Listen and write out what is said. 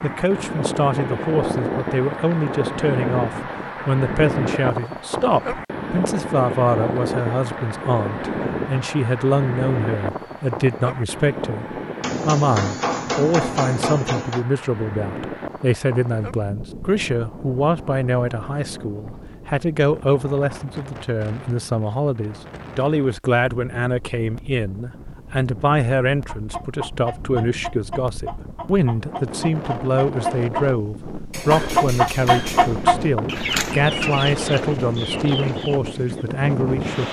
The coachman started the horses, but they were only just turning off when the peasant shouted, "Stop!" Princess Varvara was her husband's aunt, and she had long known her, but did not respect her. "Maman always finds something to be miserable about," they said in those glance. Grisha, who was by now at a high school, had to go over the lessons of the term in the summer holidays. Dolly was glad when Anna came in, and by her entrance put a stop to Anushka's gossip. Wind that seemed to blow as they drove dropped when the carriage stood still. Gadflies settled on the steaming horses that angrily shook